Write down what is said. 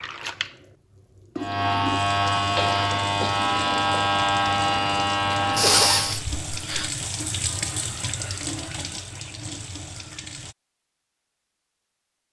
(no speech)